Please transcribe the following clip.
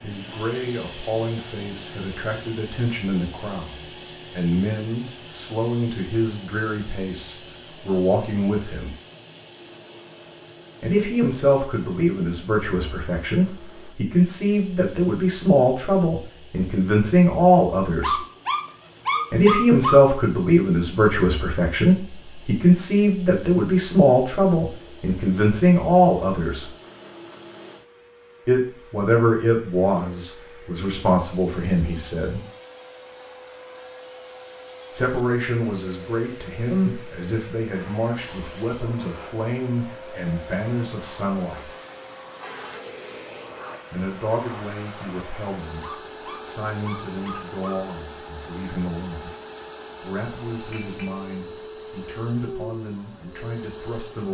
His gray, appalling face had attracted attention in the crowd, and men, slowing to his dreary pace, were walking with him. And if he himself could believe in this virtuous perfection, he conceived that there would be small trouble in convincing all others. And if he himself could believe in this virtuous perfection, he conceived that there would be small trouble in convincing all others. It, whatever it was responsible for him, he said. Separation was as great to him as if they had marched with weapons of flame and banners of sunlight. In a dogged way he repelled them, signing to them to go on and to leave him alone. Rapidly through his mind, he turned upon them and tried to thrust them